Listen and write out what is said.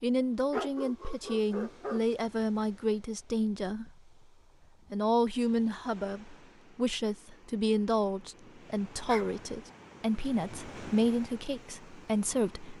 In indulging and pitying lay ever my greatest danger, and all human hubbub wisheth to be indulged and tolerated. And peanuts made into cakes and served